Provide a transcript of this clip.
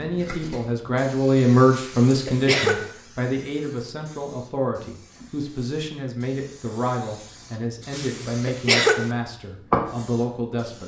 Many a people has gradually emerged from this condition by the aid of a central authority, whose position has made it the rival and has ended by making it the master of the local despot.